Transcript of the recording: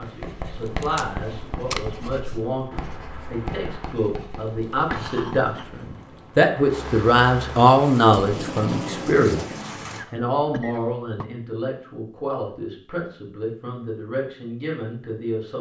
supplies what was much wanted, a textbook of the opposite doctrine, that which derives all knowledge from experience, and all moral and intellectual qualities principally from the direction given to the association